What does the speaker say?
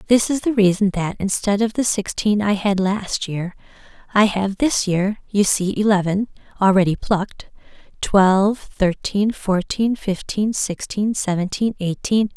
This is the reason that instead of the 16 I had last year, I have this year, you see 11, already plucked, 12, 13, 14, 15, 16, 17, 18,